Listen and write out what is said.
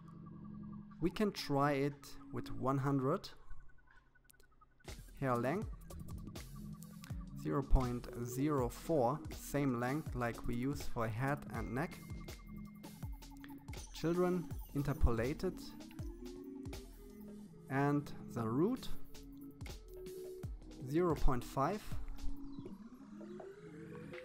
We can try it with 100. Hair length 0.04, same length like we use for head and neck. Children interpolated, and the root 0.5.